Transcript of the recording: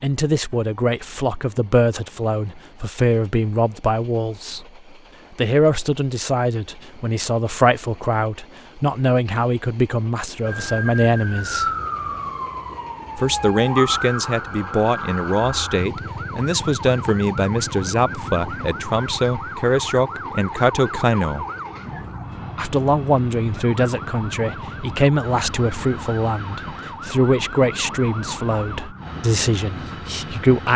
Into this wood a great flock of the birds had flown, for fear of being robbed by wolves. The hero stood undecided when he saw the frightful crowd, not knowing how he could become master over so many enemies. First, the reindeer skins had to be bought in a raw state, and this was done for me by Mr. Zapfa at Tromsø, Karasjok, and Kautokeino. After long wandering through desert country, he came at last to a fruitful land, through which great streams flowed. Decision. He grew